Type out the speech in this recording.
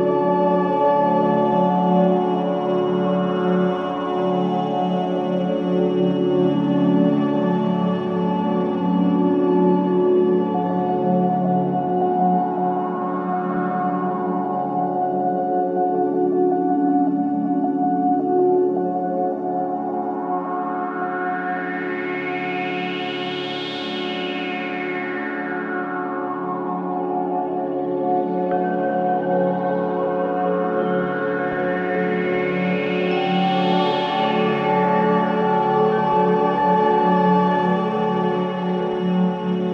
(no speech)